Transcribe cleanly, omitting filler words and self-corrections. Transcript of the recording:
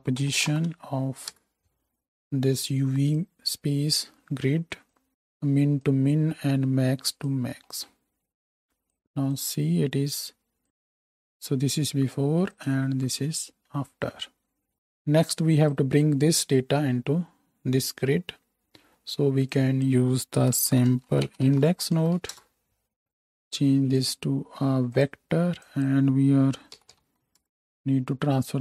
position of this UV space grid, min to min and max to max. Now see, it is, so this is before and this is after. Next we have to bring this data into this grid, so we can use the sample index node, change this to a vector, and we need to transfer